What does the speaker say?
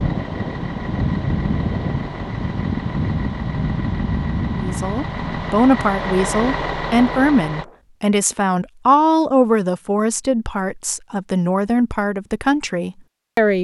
Weasel, Bonaparte weasel, and ermine, and is found all over the forested parts of the northern part of the country.